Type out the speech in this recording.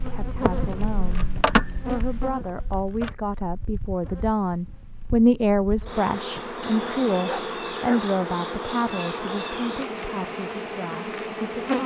kept house alone, for her brother always got up before the dawn, when the air was fresh and cool, and drove out the cattle to the sweetest patches of grass he could find.